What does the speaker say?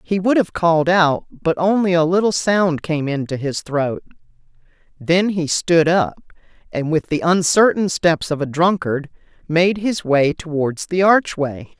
He would have called out, but only a little sound came into his throat. Then he stood up, and with the uncertain steps of a drunkard, made his way towards the archway.